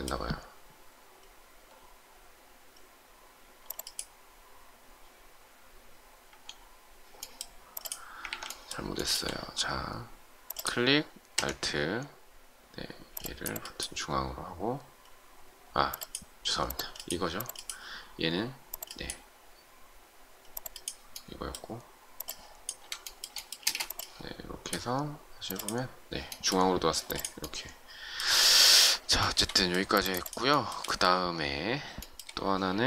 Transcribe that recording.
됐나봐요. 잘못했어요. 자, 클릭, 알트. 네, 얘를 버튼 중앙으로 하고, 아, 죄송합니다. 이거죠. 얘는, 네, 이거였고, 네, 이렇게 해서 다시 보면, 네, 중앙으로 놓았을 때, 이렇게. 자, 어쨌든 여기까지 했고요. 그 다음에 또 하나는